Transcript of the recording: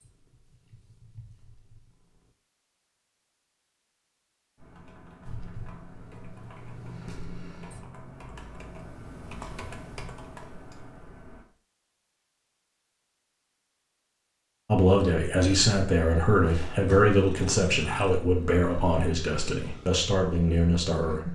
Loveday, as he sat there and heard it, had very little conception how it would bear upon his destiny. A startling nearness to her